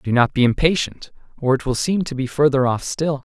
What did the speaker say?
Do not be impatient, or it will seem to be further off still.